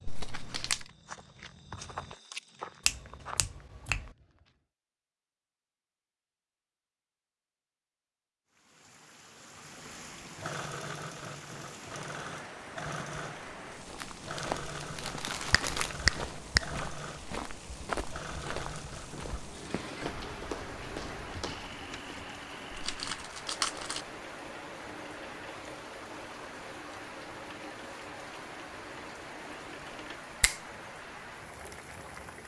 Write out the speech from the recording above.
(no speech)